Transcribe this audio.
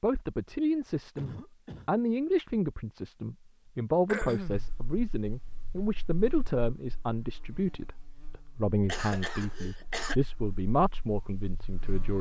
Both the Bertillon system and the English fingerprint system involve a process of reasoning in which the middle term is undistributed. Rubbing his hands deeply, this will be much more convincing to a jury